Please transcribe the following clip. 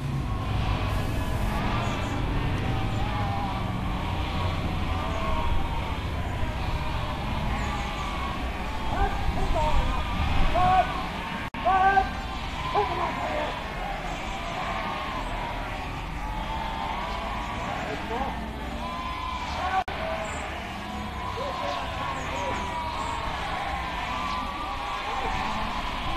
(no speech)